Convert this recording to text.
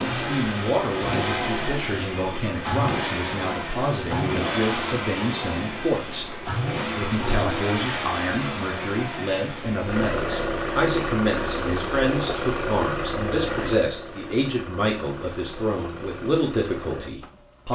Steaming water rises through fissures in volcanic rocks and is now depositing in the rifts of veined stone quartz, with metallic ores of iron, mercury, lead, and other metals. Isaac Comenius and his friends took arms and dispossessed the aged Michael of his throne with little difficulty.